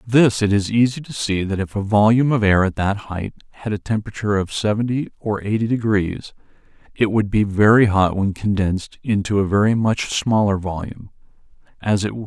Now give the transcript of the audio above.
This, it is easy to see that if a volume of air at that height had a temperature of 70 or 80 degrees, it would be very hot when condensed into a very much smaller volume, as it